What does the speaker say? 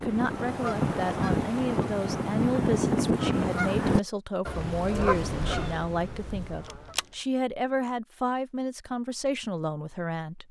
could not recollect that on any of those annual visits which she had made to Mistletoe for more years than she now liked to think of, she had ever had 5 minutes' conversation alone with her aunt.